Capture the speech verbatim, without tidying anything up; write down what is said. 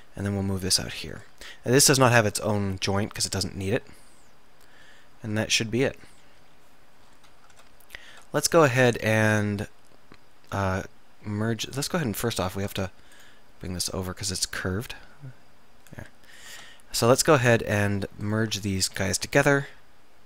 And then we'll move this out here. Now, this does not have its own joint because it doesn't need it. And that should be it. Let's go ahead and uh, merge. Let's go ahead and first off we have to bring this over because it's curved. There. So let's go ahead and merge these guys together.